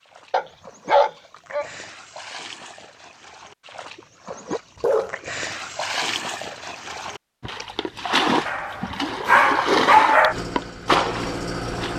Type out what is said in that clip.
(no speech)